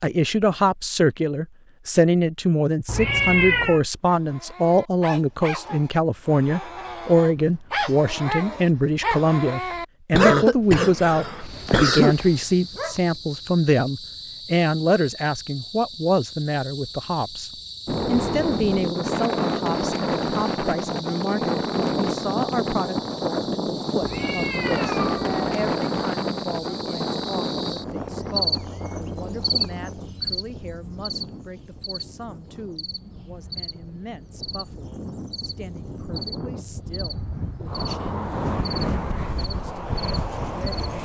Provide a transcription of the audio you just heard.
I issued a HOP circular, sending it to more than 600 correspondents all along the coast in California, Oregon, Washington, and British Columbia. And before the week was out, I began to receive samples from them and letters asking what was the matter with the hops. Instead of being able to sell our hops at the top price on the market, we saw our product fall to a foot above the list every time the ball would glance off of the thick skull. The wonderful mat of curly hair must break the force. Some, too, was an immense buffalo, standing perfectly still, with the chin, horns to the edge, ready